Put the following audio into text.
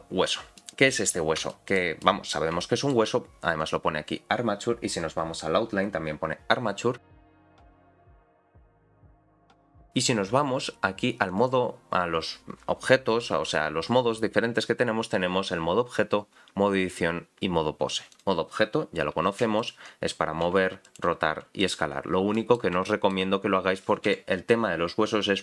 hueso. ¿Qué es este hueso? Que, vamos, sabemos que es un hueso, además lo pone aquí Armature, y si nos vamos al Outline también pone Armature. Y si nos vamos aquí al modo, a los objetos, o sea, a los modos diferentes que tenemos el modo objeto, modo edición y modo pose. Modo objeto, ya lo conocemos, es para mover, rotar y escalar. Lo único que no os recomiendo que lo hagáis porque el tema de los huesos es